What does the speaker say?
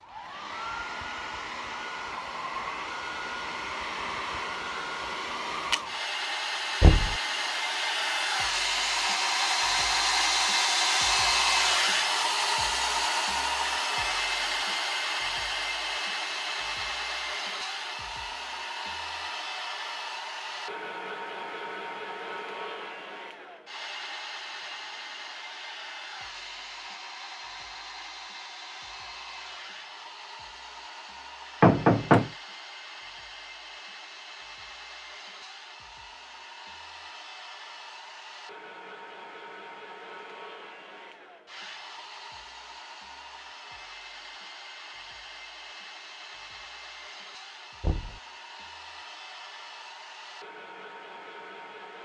(no speech)